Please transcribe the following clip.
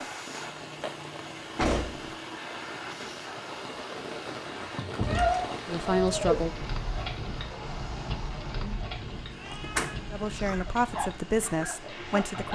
The final struggle. Double sharing the profits of the business went to the